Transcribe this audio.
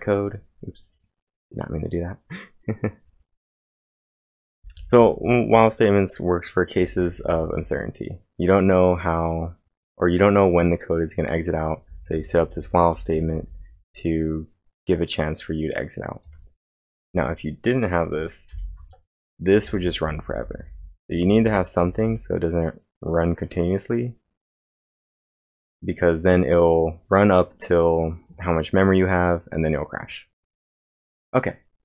code. Oops, did not mean to do that. So while statements works for cases of uncertainty. You don't know how, or you don't know when the code is going to exit out. So you set up this while statement to give a chance for you to exit out. Now, if you didn't have this, this would just run forever. So you need to have something so it doesn't run continuously, because then it'll run up till how much memory you have, and then it'll crash. Okay,